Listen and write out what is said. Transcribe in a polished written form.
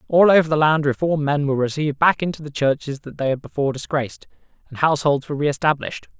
All over the land, reformed men were received back into the churches that they had before disgraced, and households were re-established.